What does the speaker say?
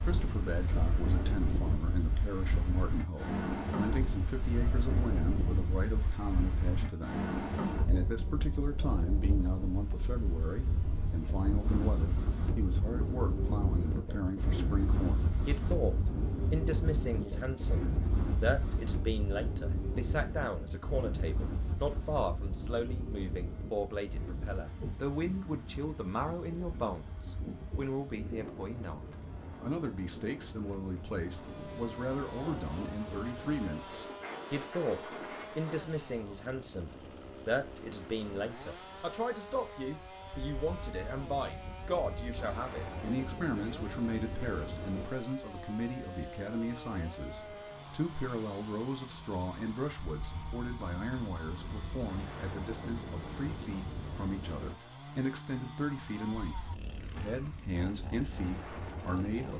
Christopher Badcock was a tenant farmer in the parish of Martinhoe, renting some 50 acres of land with a right of common attached to them, and at this particular time, being now the month of February, and fine open weather, he was hard at work plowing and preparing for spring corn. He had thought, in dismissing his hansom, that it had been later. They sat down at a corner table, not far from the slowly moving four-bladed propeller. The wind would chill the marrow in your bones. When we'll be here before you know it. Another beefsteak, similarly placed, was rather overdone in 33 minutes. He had thought, in dismissing his hansom, that it had been later. I tried to stop you, but you wanted it, and by God you shall have it. In the experiments which were made at Paris, in the presence of a committee of the Academy of Sciences, 2 parallel rows of straw and brushwood supported by iron wires were formed at the distance of 3 feet from each other, and extended 30 feet in length. Head, hands, and feet are made of